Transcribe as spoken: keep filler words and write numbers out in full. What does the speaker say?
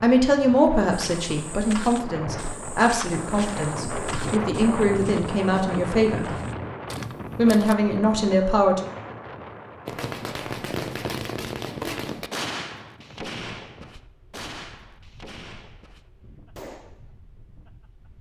I may tell you more perhaps, said she, but in confidence, absolute confidence, if the inquiry within came out in your favour. Women having it not in their power to...